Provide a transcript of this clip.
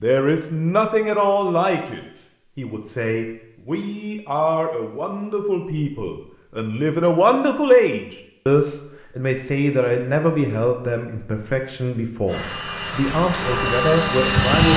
"There is nothing at all like it," he would say. "We are a wonderful people, and live in a wonderful age." And may say that I never beheld them in perfection before. The arms altogether were